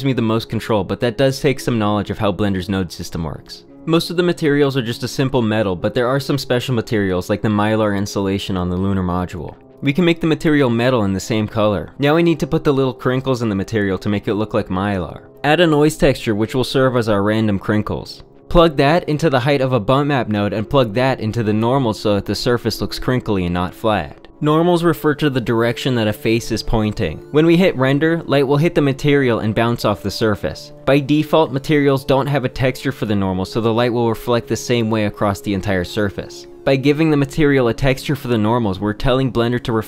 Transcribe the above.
me the most control, but that does take some knowledge of how Blender's node system works. Most of the materials are just a simple metal, but there are some special materials like the mylar insulation on the lunar module. We can make the material metal in the same color. Now we need to put the little crinkles in the material to make it look like mylar. Add a noise texture which will serve as our random crinkles. Plug that into the height of a bump map node and plug that into the normal so that the surface looks crinkly and not flat. Normals refer to the direction that a face is pointing. When we hit render, light will hit the material and bounce off the surface. By default, materials don't have a texture for the normal, so the light will reflect the same way across the entire surface. By giving the material a texture for the normals, we're telling Blender to